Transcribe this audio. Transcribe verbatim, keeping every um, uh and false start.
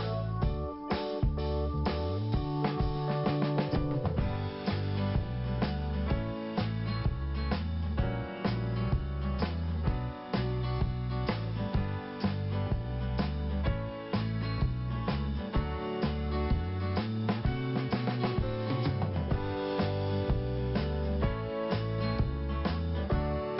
(no speech)